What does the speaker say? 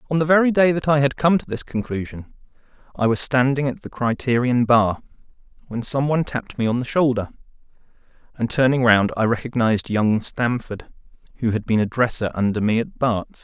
On the very day that I had come to this conclusion, I was standing at the Criterion bar, when someone tapped me on the shoulder, and turning round I recognised young Stamford, who had been a dresser under me at Bart's.